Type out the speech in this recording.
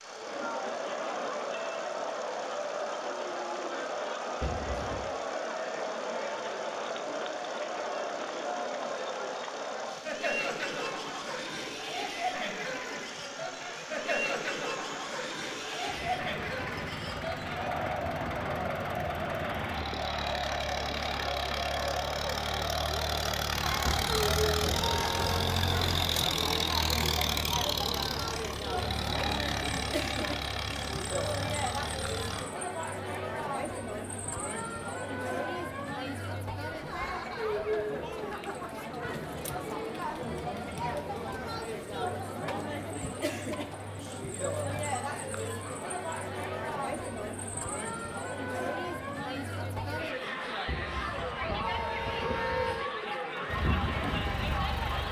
(no speech)